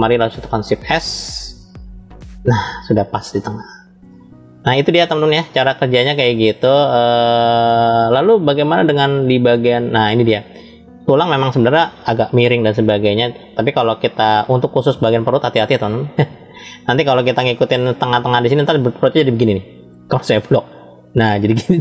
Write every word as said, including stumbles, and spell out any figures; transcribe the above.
Mari langsung tekan Shift S. Nah, sudah pas di tengah. Nah, itu dia teman-teman ya, cara kerjanya kayak gitu. Uh, lalu bagaimana dengan di bagian, nah ini dia. Tulang memang sebenarnya agak miring dan sebagainya, tapi kalau kita untuk khusus bagian perut hati-hati teman-teman. Nanti kalau kita ngikutin tengah-tengah di sini, ntar perutnya jadi begini nih, cross blok. Nah, jadi gini.